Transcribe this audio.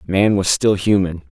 Man was still human.